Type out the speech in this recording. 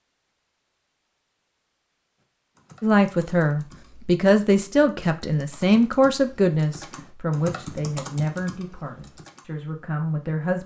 life with her, because they still kept in the same course of goodness from which they had never departed. Sisters would come with their husbands